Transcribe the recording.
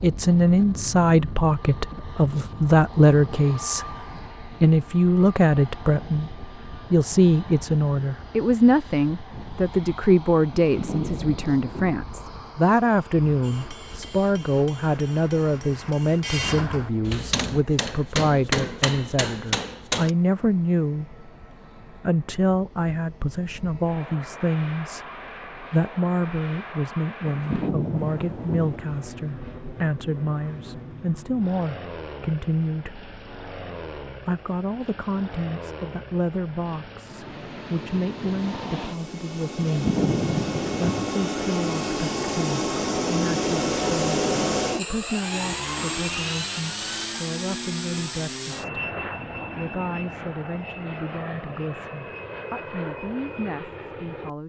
It's in an inside pocket of that letter case. And if you look at it, Breton, you'll see it's an order. It was nothing that the decree bore date since his return to France. That afternoon, Spargo had another of his momentous interviews with his proprietor and his editor. I never knew, until I had possession of all these things, that Marbury was Maitland of Margate Milcaster, answered Myers. And still more, continued. I've got all the contents of that leather box which Maitland deposited with me. That is still locked up too, and that's his explanation. The prisoner watched for preparations for a rough and ready breakfast, with eyes that eventually began to glisten. Ought to make these nests in hollow